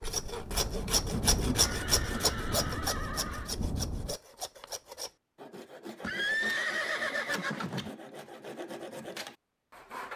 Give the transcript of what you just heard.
(no speech)